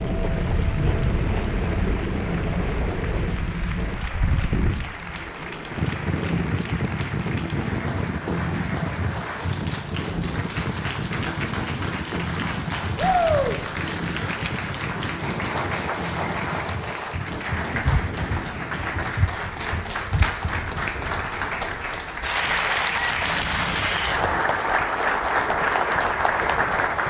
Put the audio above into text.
(no speech)